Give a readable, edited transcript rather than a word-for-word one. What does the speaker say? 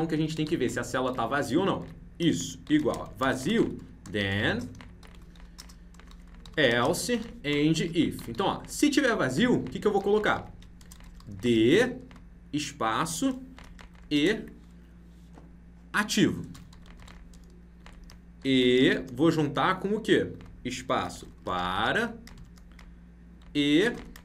que a gente tem que ver se a célula está vazia ou não. Isso, igual a vazio, then, else, and, if. Então, ó, se tiver vazio, o que eu vou colocar? The, espaço, e ativo. E vou juntar com o quê? Espaço para e